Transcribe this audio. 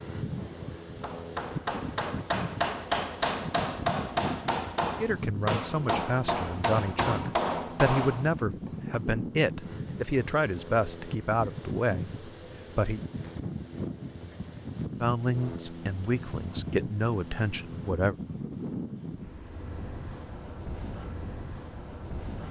Gator can run so much faster than Johnny Chuck that he would never have been it if he had tried his best to keep out of the way. But foundlings and weaklings get no attention whatever.